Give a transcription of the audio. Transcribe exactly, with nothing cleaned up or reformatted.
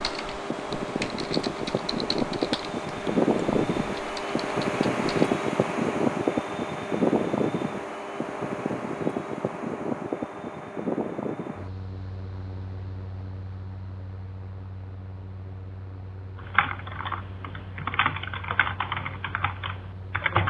(no speech)